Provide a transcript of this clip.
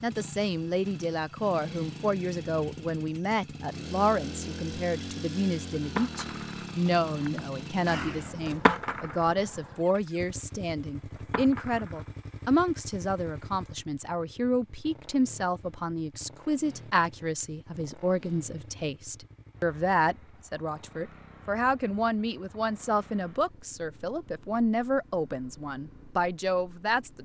Not the same Lady Delacour whom 4 years ago when we met at Florence you compared to the Venus de Medici. No, it cannot be the same. A goddess of 4 years standing. Incredible. Amongst his other accomplishments, our hero piqued himself upon the exquisite accuracy of his organs of taste. "Of that," said Rochfort, "for how can one meet with oneself in a book, Sir Philip, if one never opens one? By Jove, that's the